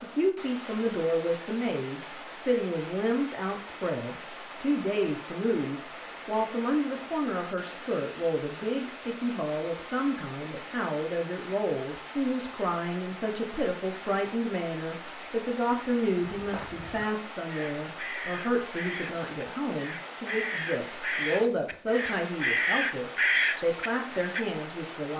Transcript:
A few feet from the door was the maid, sitting with limbs outspread, too dazed to move, while from under the corner of her skirt rolled a big sticky ball of some kind that howled as it rolled, and was crying in such a pitiful, frightened manner that the doctor knew he must be fast somewhere, or hurt so he could not get home, to this Zip, rolled up so tight he was helpless. They clapped their hands with delight.